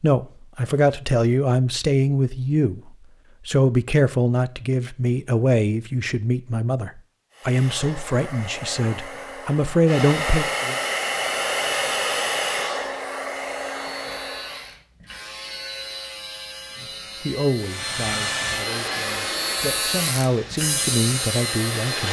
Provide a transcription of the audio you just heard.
No, I forgot to tell you I'm staying with you. So be careful not to give me away if you should meet my mother. I am so frightened, she said. I'm afraid I don't pick... He always tries to get away from me, yet somehow it seems to me that I do like him.